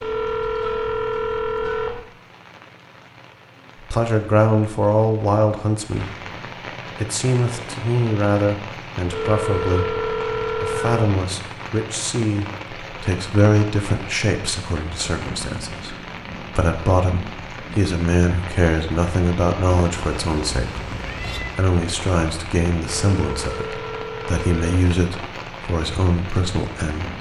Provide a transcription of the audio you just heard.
Pleasure ground for all wild huntsmen. It seemeth to me rather, and preferably, a fathomless, rich sea takes very different shapes according to circumstances. But at bottom, he is a man who cares nothing about knowledge for its own sake, and only strives to gain the semblance of it, that he may use it for his own personal end.